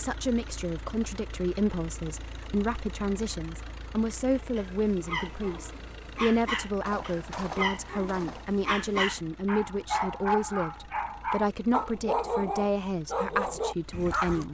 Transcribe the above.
Such a mixture of contradictory impulses and rapid transitions, and was so full of whims and caprice, the inevitable outgrowth of her blood, her rank, and the adulation amid which she had always lived, that I could not predict for a day ahead her attitude toward anyone.